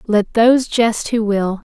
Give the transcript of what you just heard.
Let those jest who will,